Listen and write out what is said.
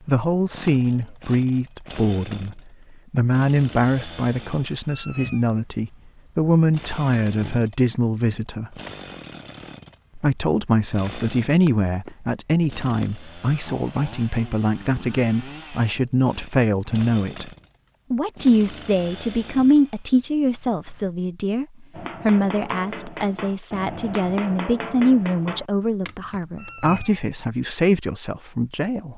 The whole scene breathed boredom. The man embarrassed by the consciousness of his nullity, the woman tired of her dismal visitor. I told myself that if anywhere, at any time, I saw writing paper like that again, I should not fail to know it. "What do you say to becoming a teacher yourself, Sylvia dear?" her mother asked as they sat together in the big sunny room which overlooked the harbour. "Artifice, have you saved yourself from jail?"